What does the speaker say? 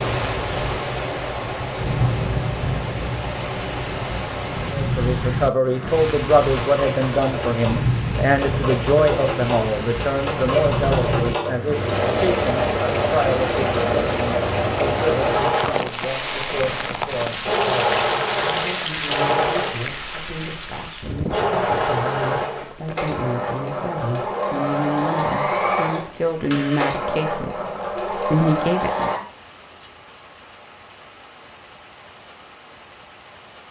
For his recovery, told the brothers what had been done for him, and to the joy of them all, returned the more zealously, as if hastened by the trial of his affliction, to exhibit his Christ once before to the cross. Jesus' passions, apparently unfairly, and money, who was skilled in pneumatic cases, and he gave it me.